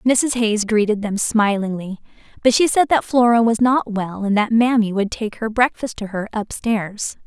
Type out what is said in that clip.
Mrs. Hayes greeted them smilingly, but she said that Flora was not well and that Mammy would take her breakfast to her upstairs.